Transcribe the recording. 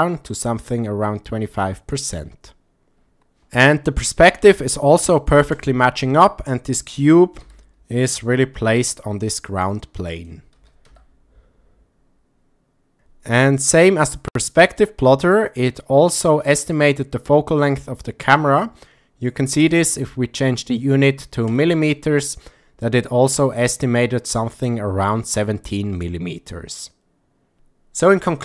down to something around 25%. And the perspective is also perfectly matching up, and this cube is really placed on this ground plane. And same as the perspective plotter, it also estimated the focal length of the camera. You can see this if we change the unit to millimeters, that it also estimated something around 17 millimeters. So in conclusion,